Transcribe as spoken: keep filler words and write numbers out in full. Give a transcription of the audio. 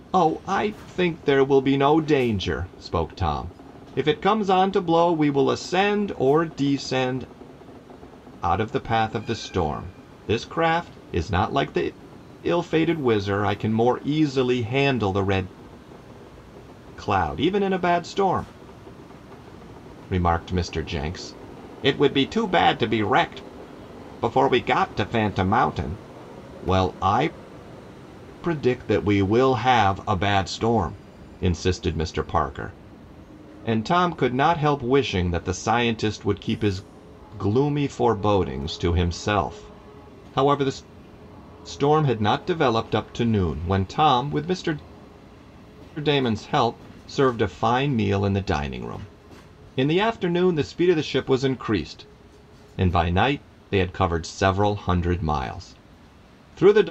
"Oh, I think there will be no danger," spoke Tom. "If it comes on to blow, we will ascend or descend out of the path of the storm. This craft is not like the ill-fated Whizzer. I can more easily handle the Red Cloud, even in a bad storm," remarked Mister Jenks. "It would be too bad to be wrecked before we got to Phantom Mountain." "Well, I predict that we will have a bad storm," insisted Mister Parker. And Tom could not help wishing that the scientist would keep his gloomy forebodings to himself. However, the storm had not developed up to noon, when Tom, with Mister Damon's help, served a fine meal in the dining room. In the afternoon, the speed of the ship was increased, and by night they had covered several hundred miles. Through the